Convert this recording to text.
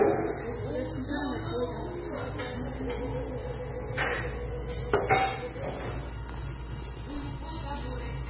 (no speech)